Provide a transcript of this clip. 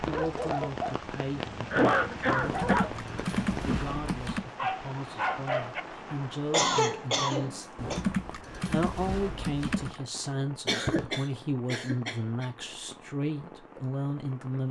to open up the page regardless of the cause as well, and joking against them. It only came to his senses when he was in the next street, alone in the middle